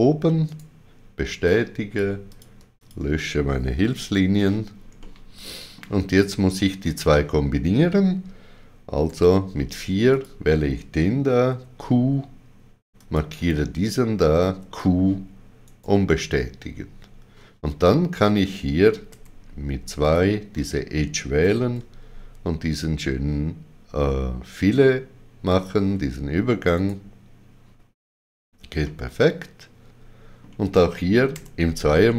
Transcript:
Oben bestätige, lösche meine Hilfslinien und jetzt muss ich die zwei kombinieren. Also mit 4 wähle ich den da, Q, markiere diesen da, Q, und bestätigen. Und dann kann ich hier mit 2 diese Edge wählen und diesen schönen Filet machen, diesen Übergang. Geht perfekt. Und auch hier im Zweier